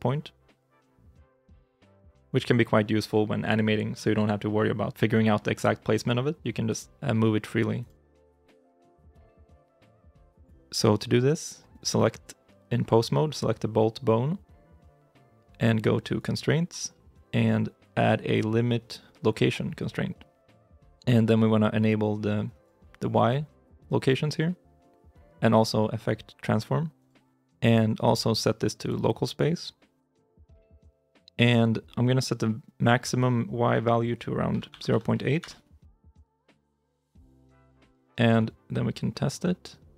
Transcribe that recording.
point, which can be quite useful when animating, so you don't have to worry about figuring out the exact placement of it. You can just move it freely. So to do this, select in pose mode, select the bolt bone, and go to constraints, and add a limit location constraint. And then we want to enable the Y locations here, and also effect transform, and also set this to local space. And I'm going to set the maximum Y value to around 0.8. And then we can test it.